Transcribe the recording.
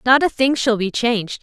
Not a thing shall be changed.